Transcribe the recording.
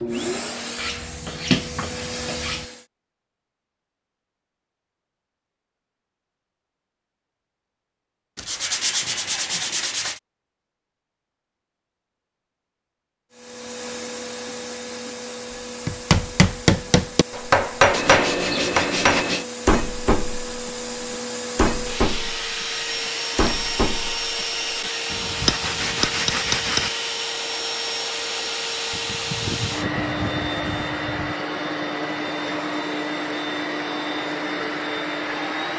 (no speech)